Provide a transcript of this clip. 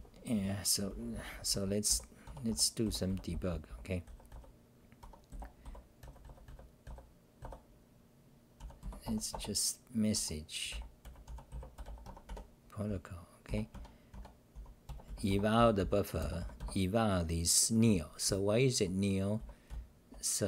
Yeah, so let's do some debug, okay? It's just message protocol, okay? Eval the buffer, eval this nil. So why is it nil? So